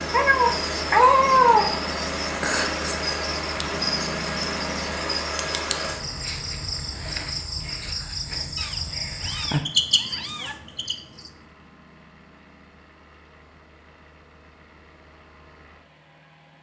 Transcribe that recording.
(no speech)